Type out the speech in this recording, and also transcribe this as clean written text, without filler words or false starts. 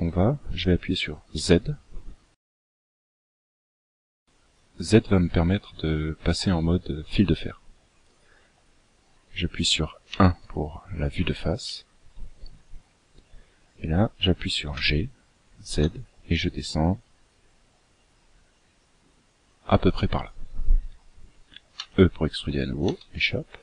je vais appuyer sur Z. Z va me permettre de passer en mode fil de fer. J'appuie sur 1 pour la vue de face. Et là, j'appuie sur G, Z, et je descends à peu près par là. E pour extruder à nouveau, échappe.